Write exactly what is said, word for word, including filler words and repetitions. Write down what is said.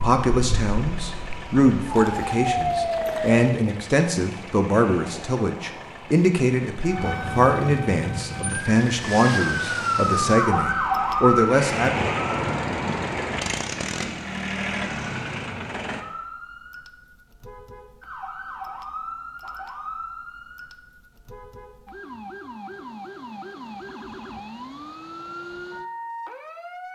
populous towns, rude fortifications, and an extensive, though barbarous, tillage indicated a people far in advance of the famished wanderers of the Saguenay, or their less admirable.